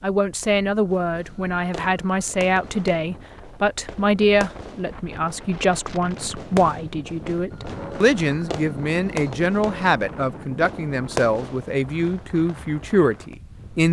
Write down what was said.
I won't say another word when I have had my say out today, but, my dear, let me ask you just once, why did you do it? Religions give men a general habit of conducting themselves with a view to futurity.